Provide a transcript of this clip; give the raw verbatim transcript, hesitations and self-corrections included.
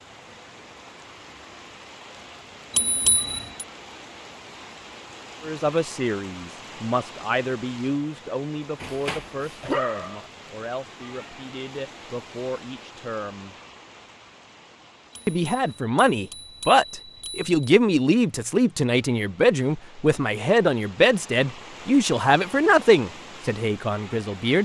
Of a series must either be used only before the first term, or else be repeated before each term. To be had for money, but if you'll give me leave to sleep tonight in your bedroom, with my head on your bedstead, you shall have it for nothing, said Hakon Grizzlebeard.